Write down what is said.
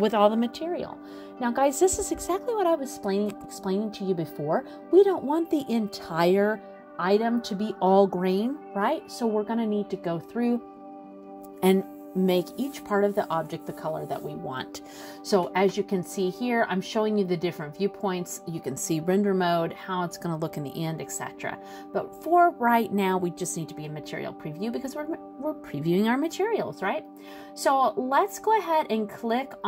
with all the material. Now guys, this is exactly what I was explaining to you before. We don't want the entire item to be all green, right? So we're going to need to go through and make each part of the object the color that we want. So as you can see here, I'm showing you the different viewpoints. You can see render mode, how it's going to look in the end, etc. But for right now, we just need to be in material preview because we're previewing our materials, right? So let's go ahead and click